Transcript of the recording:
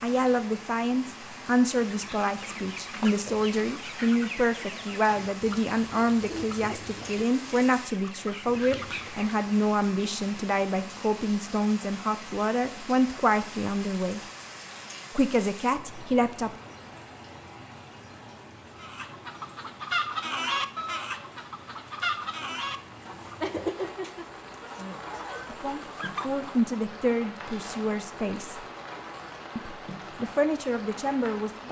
A yell of defiance answered this polite speech, and the soldier, who knew perfectly well that the unarmed ecclesiastic within were not to be trifled with, and had no ambition to die by coping stones and hot water, went quietly on their way. Quick as a cat, he leapt up forth into the third pursuer's face. The furniture of the chamber was